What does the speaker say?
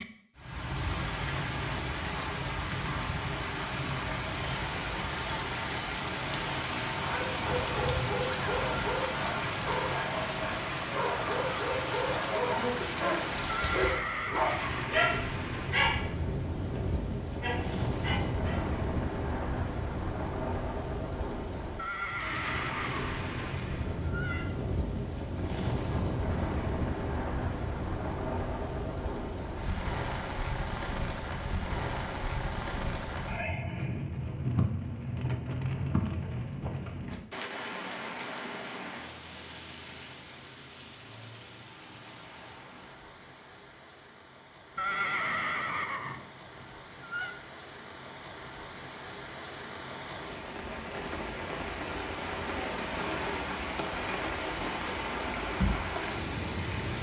(no speech)